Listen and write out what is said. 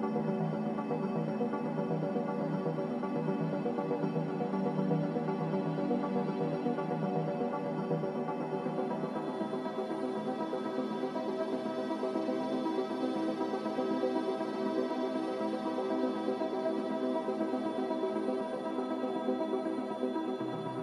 (no speech)